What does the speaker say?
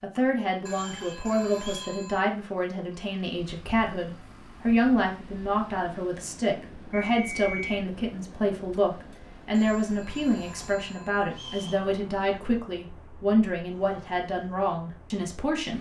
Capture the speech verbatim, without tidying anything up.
A third head belonged to a poor little puss that had died before it had attained the age of cathood. Her young life had been knocked out of her with a stick. Her head still retained the kitten's playful look, and there was an appealing expression about it, as though it had died quickly, wondering in what it had done wrong. In his portion,